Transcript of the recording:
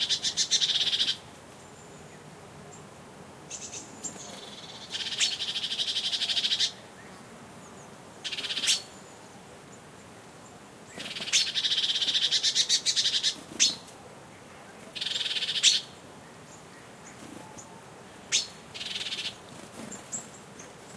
(no speech)